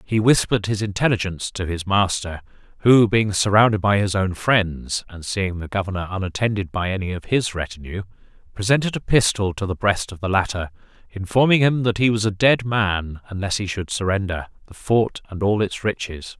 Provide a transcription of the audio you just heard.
He whispered his intelligence to his master, who, being surrounded by his own friends, and seeing the governor unattended by any of his retinue, presented a pistol to the breast of the latter, informing him that he was a dead man unless he should surrender the fort and all its riches.